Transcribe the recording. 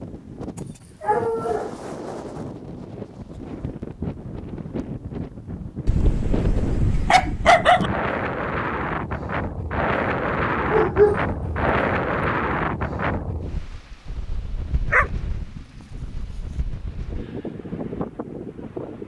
(no speech)